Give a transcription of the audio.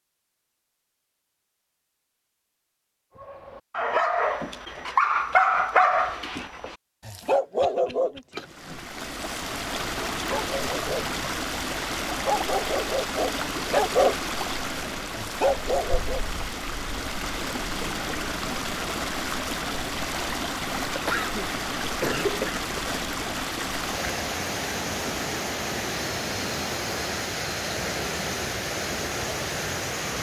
(no speech)